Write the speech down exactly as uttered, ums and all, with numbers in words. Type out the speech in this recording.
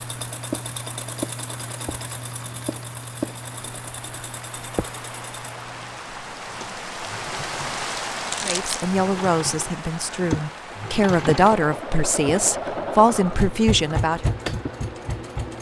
Grapes and yellow roses have been strewn. Care of the daughter of Perseus falls in profusion about her.